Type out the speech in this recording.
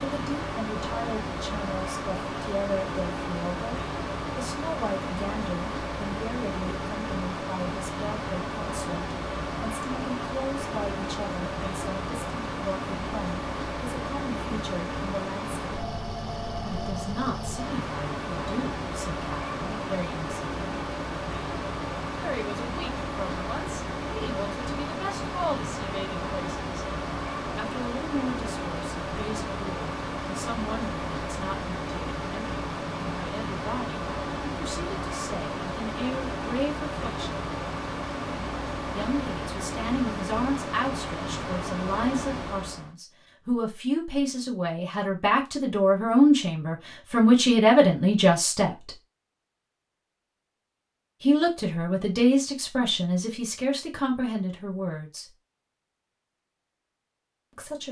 and retired channels of Tierra del Fuego, the Snow White gander, invariably accompanied by his black-haired consort, and standing close by each other in some distant rocky point, is a common feature in the landscape. It does not signify if we do, said Catherine, very innocently. Prairie was a week for once. He wanted to be the best of all the sea-bathing places. After a little more discourse, the face cooled, and some wondering that it's not undertaken everyone by everybody, he proceeded to say, with an air of grave reflection, young Gates was standing with his arms outstretched towards Eliza Parsons, who a few paces away had her back to the door of her own chamber, from which she had evidently just stepped. He looked at her with a dazed expression, as if he scarcely comprehended her words. Such a